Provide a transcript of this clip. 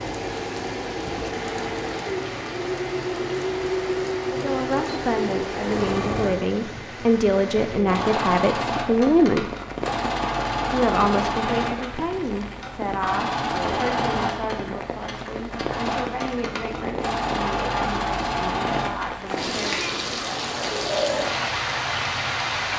Though a rough abundance are the means of living, and diligent and active habits in the women. You have almost completed the painting, said I, searching the servant book closely, and surveying it frequently